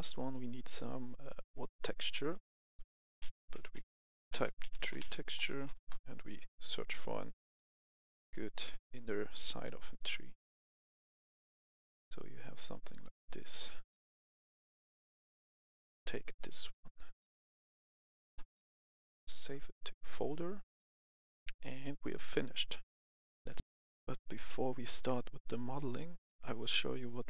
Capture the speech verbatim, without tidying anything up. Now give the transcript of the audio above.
last one we need some uh, what texture, but we type tree texture and we search for a good inner side of a tree. So you have something like this. Take this one, save it to folder, and we are finished. That's but before we start with the modeling, I will show you what